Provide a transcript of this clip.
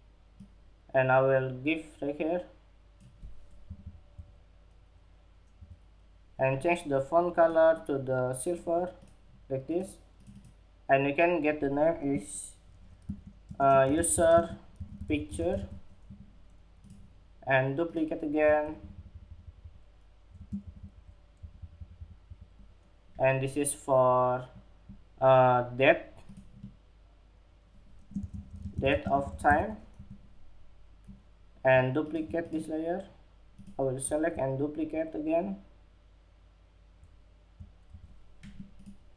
and I will give right here and change the font color to the silver like this, and you can get the name is user picture, and duplicate again, and this is for date of time, and duplicate this layer. I will select and duplicate again,